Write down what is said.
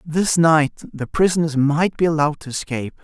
This night, the prisoners might be allowed to escape.